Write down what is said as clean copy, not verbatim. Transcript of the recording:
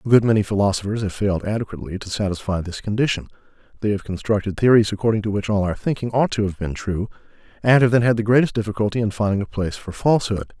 A good many philosophers have failed adequately to satisfy this condition. They have constructed theories according to which all our thinking ought to have been true, and have then had the greatest difficulty in finding a place for falsehood.